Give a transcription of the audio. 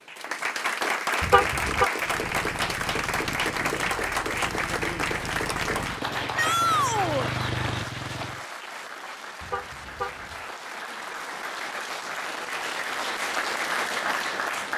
(no speech)